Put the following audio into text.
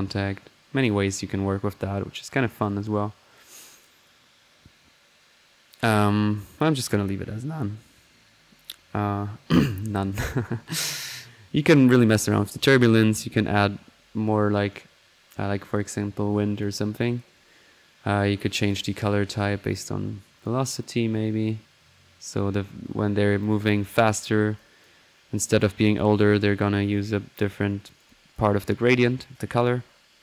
contact. Many ways you can work with that, which is kind of fun as well. I'm just gonna leave it as none. None. You can really mess around with the turbulence. You can add more like for example wind or something. You could change the color type based on velocity maybe. So when they're moving faster, instead of being older, they're gonna use a different part of the gradient, the color.